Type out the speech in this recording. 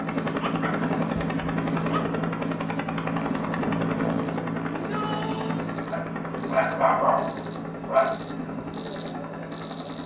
(no speech)